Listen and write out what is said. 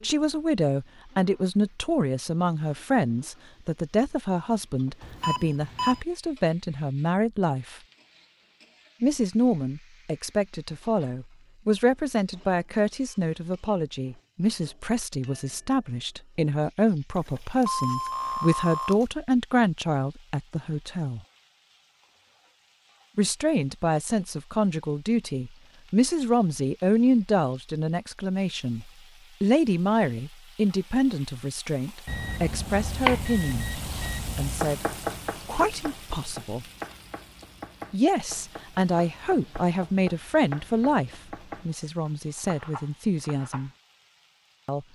She was a widow, and it was notorious among her friends that the death of her husband had been the happiest event in her married life. Mrs. Norman, expected to follow, was represented by a courteous note of apology. Mrs. Presty was established in her own proper person, with her daughter and grandchild at the hotel. Restrained by a sense of conjugal duty, Mrs. Romsey only indulged in an exclamation. Lady Myrie, independent of restraint, expressed her opinion, and said, "Quite impossible." "Yes, and I hope I have made a friend for life," Mrs. Romsey said with enthusiasm.